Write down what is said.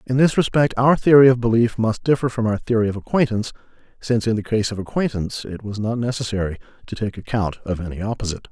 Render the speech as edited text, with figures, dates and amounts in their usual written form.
In this respect, our theory of belief must differ from our theory of acquaintance, since in the case of acquaintance it was not necessary to take account of any opposite.